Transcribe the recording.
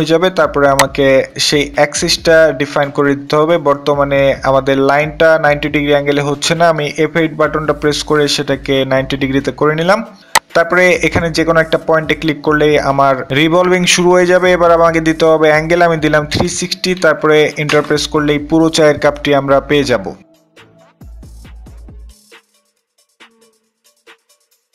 হয়ে যাবে। তারপরে আমাকে সেই অ্যাক্সিসটা ডিফাইন করে দিতে হবে। বর্তমানে আমাদের লাইনটা 90 ডিগ্রি অ্যাঙ্গেলে হচ্ছে না, আমি F8 বাটনটা প্রেস করে সেটাকে 90 ডিগ্রিতে করে নিলাম। তারপরে এখানে যে কোনো একটা পয়েন্টে ক্লিক করলেই আমার রিভলভিং শুরু হয়ে যাবে। এবার আমাকে দিতে হবে অ্যাঙ্গেল, আমি দিলাম 360, তারপরে এন্টার প্রেস করলেই পুরো চায়ের কাপটি আমরা পেয়ে যাব।